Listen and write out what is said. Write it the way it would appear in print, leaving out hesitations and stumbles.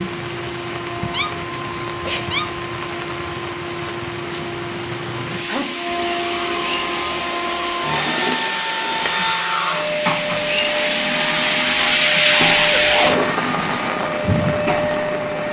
(no speech)